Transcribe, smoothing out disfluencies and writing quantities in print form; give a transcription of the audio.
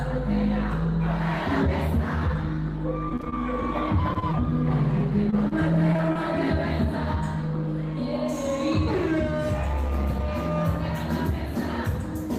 (no speech)